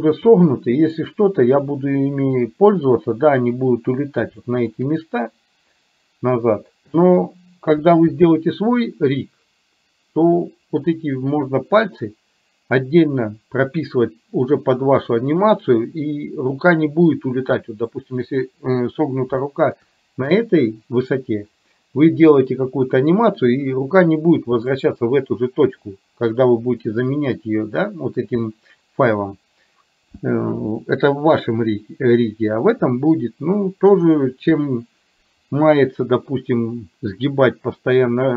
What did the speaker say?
согнуты. Если что-то, я буду ими пользоваться. Да, они будут улетать вот на эти места назад. Но когда вы сделаете свой риг, то вот эти можно пальцы отдельно прописывать уже под вашу анимацию. И рука не будет улетать. Вот, допустим, если согнута рука на этой высоте, вы делаете какую-то анимацию, и рука не будет возвращаться в эту же точку, когда вы будете заменять ее, да, вот этим файлом. Это в вашем риге. А в этом будет, ну, тоже, чем мается, допустим, сгибать постоянно